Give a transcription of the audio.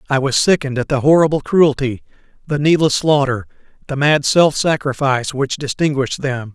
I was sickened at the horrible cruelty, the needless slaughter, the mad self-sacrifice which distinguished them.